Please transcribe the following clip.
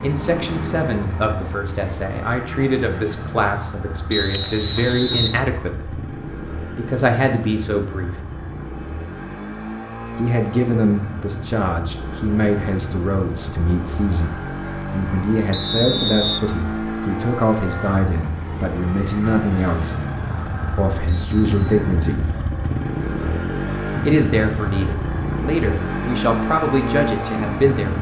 In section 7 of the first essay, I treated of this class of experiences very inadequately, because I had to be so brief. He had given them this charge, he made haste to Rhodes to meet Caesar, and when he had sailed to that city, he took off his diadem, but remitted nothing else of his usual dignity. It is therefore needed. Later, we shall probably judge it to have been there